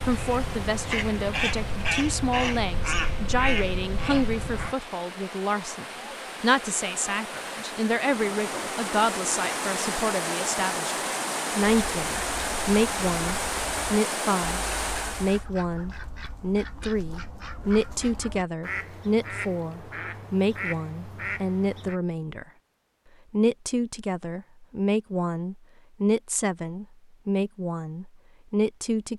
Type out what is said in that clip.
From forth the vesture window projected 2 small legs, gyrating, hungry for foothold with larceny. Not to say sacrilege, in their every wriggle, a godless sight for a support of the establishment. 9th row. Make 1, knit 5, make 1, knit 3, knit 2 together, knit 4, make 1, and knit the remainder. Knit 2 together, make 1, knit 7, make 1, knit 2 together.